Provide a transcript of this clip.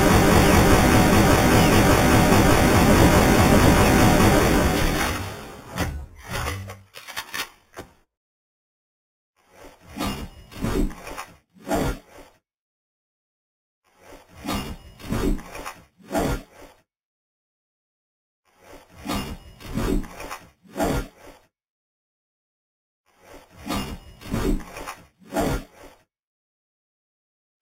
(no speech)